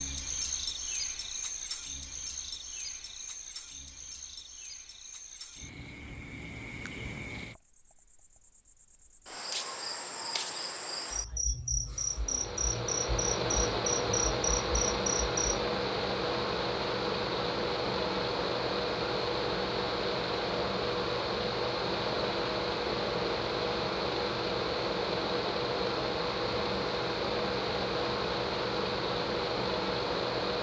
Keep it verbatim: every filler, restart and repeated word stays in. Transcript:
(no speech)